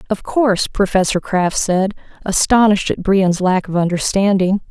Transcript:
"Of course," Professor Kraft said, astonished at Brienne's lack of understanding.